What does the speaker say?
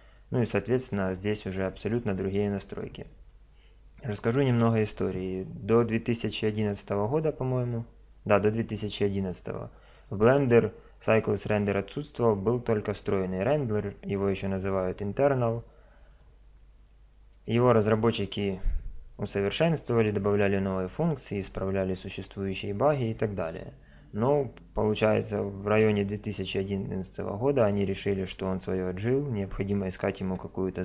Ну и, соответственно, здесь уже абсолютно другие настройки. Расскажу немного истории. До 2011 года, по-моему, да, до 2011 в Blender Cycles Render отсутствовал, был только встроенный рендер, его еще называют Internal. Его разработчики усовершенствовали, добавляли новые функции, исправляли существующие баги и так далее. Но, получается, в районе 2011 года они решили, что он свое отжил, необходимо искать ему какую-то